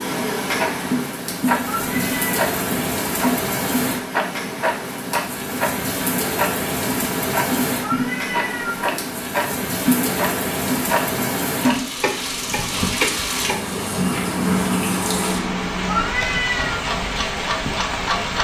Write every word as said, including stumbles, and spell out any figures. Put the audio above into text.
(no speech)